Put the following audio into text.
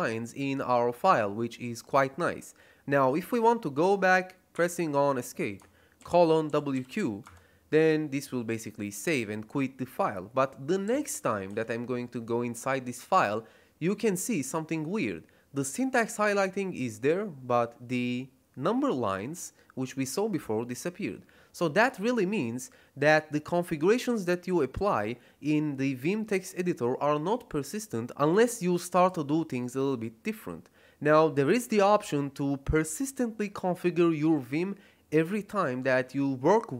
lines in our file, which is quite nice. Now if we want to go back pressing on escape :WQ, then this will basically save and quit the file. But the next time that I'm going to go inside this file, you can see something weird. The syntax highlighting is there, but the number lines, which we saw before, disappeared. So that really means that the configurations that you apply in the Vim text editor are not persistent unless you start to do things a little bit different. Now there is the option to persistently configure your Vim every time that you work